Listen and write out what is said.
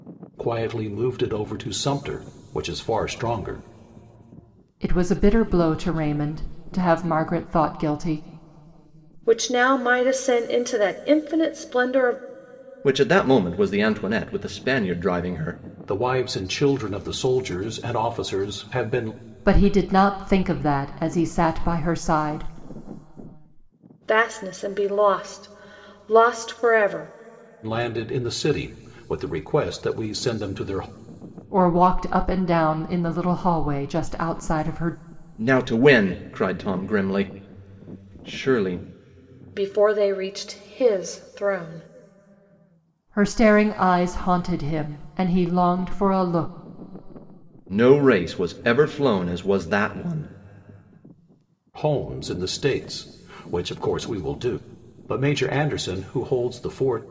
quietly moved it over to Sumter, which is far stronger. It was a bitter blow to Raymond to have Margaret thought guilty. Which now might ascend into that infinite splendor of... Which at that moment was the Antoinette with the Spaniard driving her. The wives and children of the soldiers and officers have been... But he did not think of that as he sat by her side. Vastness and be lost, lost forever. Landed in the city with the request that we send them to their... Or walked up and down in the little hallway just outside of her... Now to win, cried Tom grimly. Surely... Before they reached his throne. Her staring eyes haunted him, and he longed for a look. No race was ever flown as was that one. Homes in the States, which of course we will do. But Major Anderson, who holds the fort,